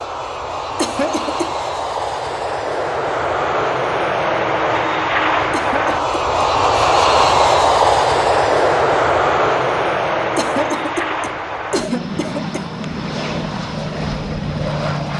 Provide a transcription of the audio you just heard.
(no speech)